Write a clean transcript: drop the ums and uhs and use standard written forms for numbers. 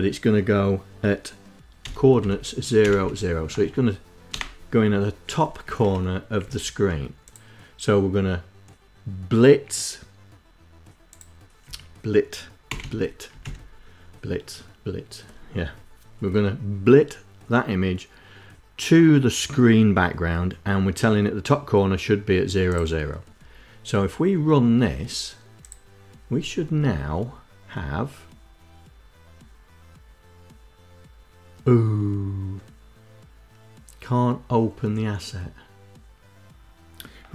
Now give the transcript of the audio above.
it's going to go at coordinates 0, 0. So it's going to go in at the top corner of the screen. So we're going to blitz, blit, blit, blitz, blitz. Yeah, we're going to blit that image to the screen background, and we're telling it the top corner should be at 0, 0. So if we run this, we should now have, ooh, can't open the asset.